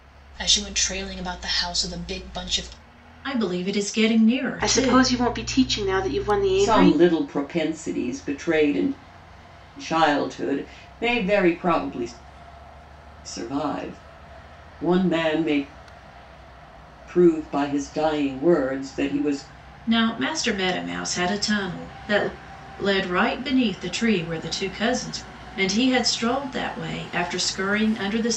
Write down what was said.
as she went trailing about the house with a big bunch of... I believe it is getting nearer, I suppose you won't be teaching now that you've won the Avery? Some little propensities betrayed in childhood may very probably survive. One man may prove by his dying words that he was... Now, Master Meadow Mouse had a tunnel that led right beneath the tree where the two cousins were, and he had strolled that way after scurrying under the